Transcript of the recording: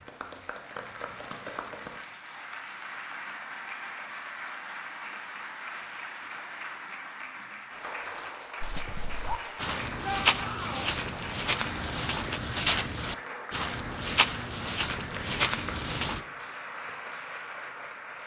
(no speech)